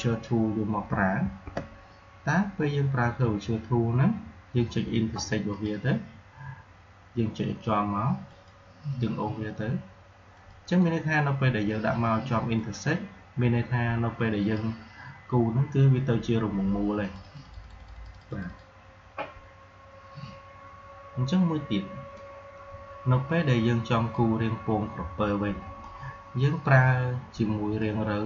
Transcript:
chưa thu được một rã ta với dân ra khẩu chưa thu nữa dân check intersect của việc đấy dân check cho máu đừng ôm về tới chắc mình tha nó phải để giờ đã mau cho intersect mình tha nó phải để dân cù nó cứ với tao chưa được một mù này chắc mới tiền nó phải để dân trong cù riêng phồn proper về dân pra chỉ mùi riêng rỡ